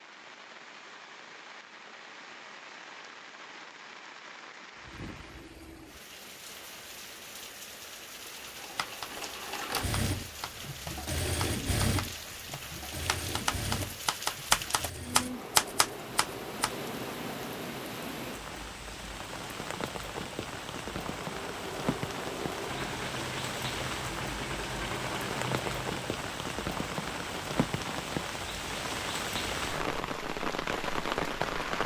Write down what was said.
(no speech)